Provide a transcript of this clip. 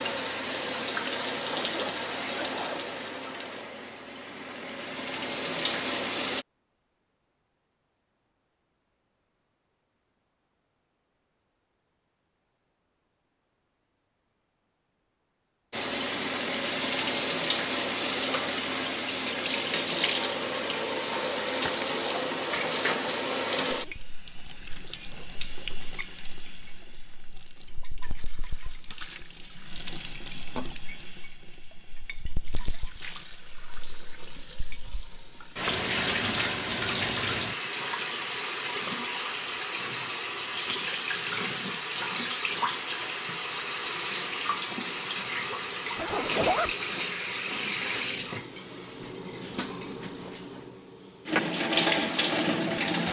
(no speech)